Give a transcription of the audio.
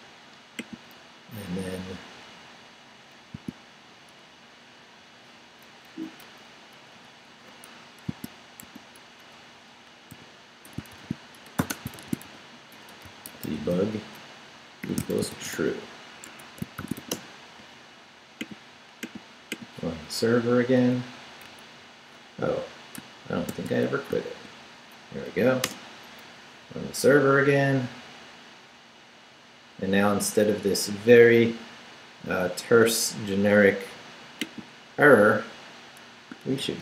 And then debug equals true. On the server again. Oh, I don't think I ever quit it. There we go. On the server again. And now instead of this very terse generic error, we should